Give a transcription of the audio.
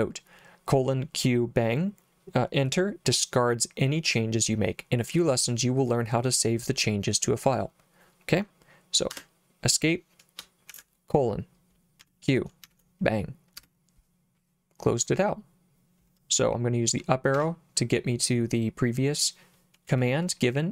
Note: :Q bang, enter discards any changes you make. In a few lessons, you will learn how to save the changes to a file. Okay, so escape, :Q, bang, closed it out. So I'm going to use the up arrow to get me to the previous command given